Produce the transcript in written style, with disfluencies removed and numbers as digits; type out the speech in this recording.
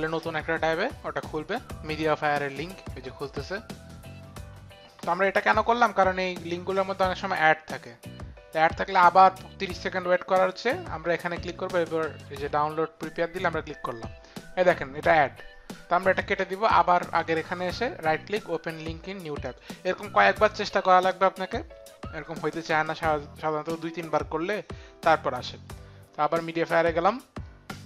নতুন একটা ট্যাবে ওটা খুলবে, মিডিয়া ফায়ারের লিঙ্ক এই যে খুলতেছে। তো আমরা এটা কেন করলাম, কারণ এই লিঙ্কগুলোর মধ্যে অনেক সময় অ্যাড থাকে, অ্যাড থাকলে আবার 30 সেকেন্ড ওয়েট করার হচ্ছে। আমরা এখানে ক্লিক করবো, এবার এই যে ডাউনলোড প্রিপেয়ার দিলে আমরা ক্লিক করলাম, এই দেখেন এটা অ্যাড। তো আমরা এটা কেটে দিব, আবার আগের এখানে এসে right click open link in new tab. এরকম কয়েকবার চেষ্টা করা লাগবে আপনাকে, এরকম হইতে চায় না, সাধারণত 2-3 বার করলে তারপর আসে। তো আবার মিডিয়া ফায়ারে গেলাম,